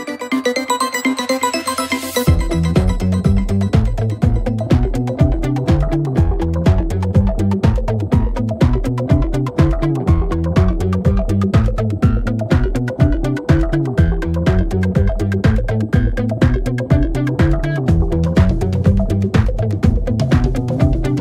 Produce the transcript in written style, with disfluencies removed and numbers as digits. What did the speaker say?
(no speech)